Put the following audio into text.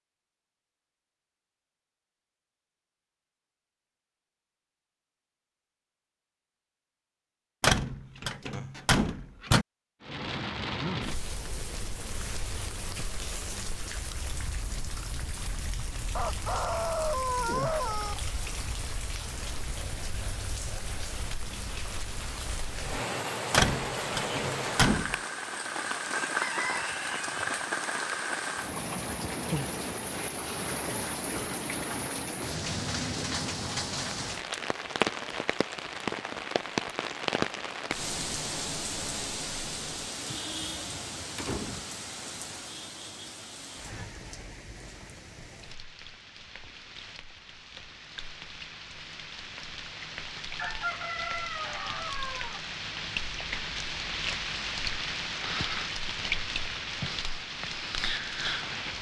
(no speech)